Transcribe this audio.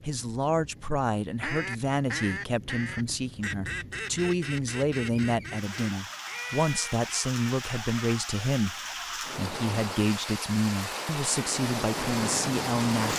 His large pride and hurt vanity kept him from seeking her. 2 evenings later they met at a dinner. Once that same look had been raised to him, and he had gauged its meaning. He was succeeded by Colonel C.L. Knapp,